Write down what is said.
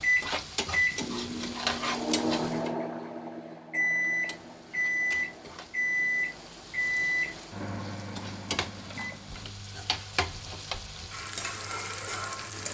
(no speech)